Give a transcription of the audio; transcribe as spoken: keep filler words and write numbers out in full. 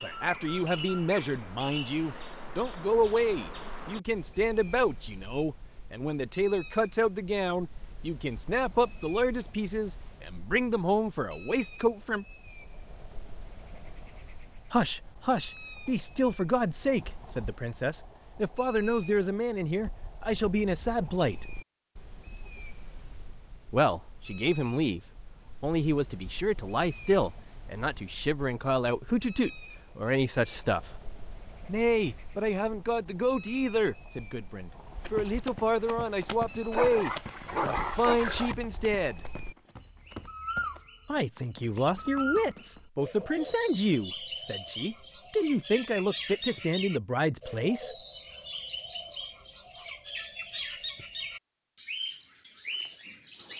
But after you have been measured, mind you, don't go away. You can stand about, you know, and when the tailor cuts out the gown, you can snap up the largest pieces and bring them home for a waistcoat from... Hush, hush, be still for God's sake, said the princess. If father knows there is a man in here, I shall be in a sad plight. Well, she gave him leave, only he was to be sure to lie still, and not to shiver and call out hoot-toot-toot, or any such stuff. Nay, but I haven't got the goat either, said Gudbrand. For a little farther on I swapped it away. A fine sheep instead. I think you've lost your wits, both the prince and you, said she. Do you think I look fit to stand in the bride's place?